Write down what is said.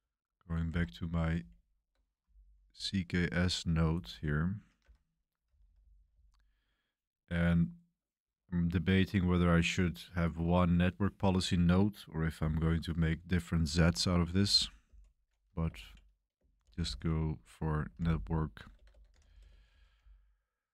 Going back to my CKS node here. And I'm debating whether I should have one network policy node or if I'm going to make different Zs out of this. But just go for network